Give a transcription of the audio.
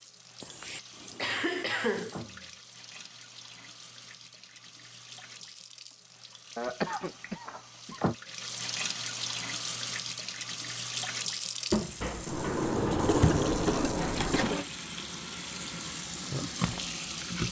(no speech)